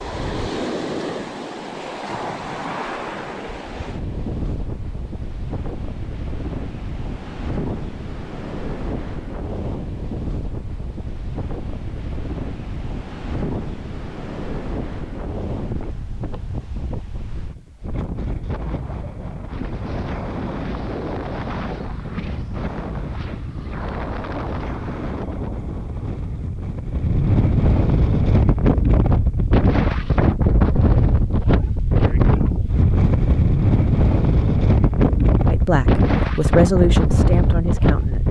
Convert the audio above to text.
Black, with resolution stamped on his countenance.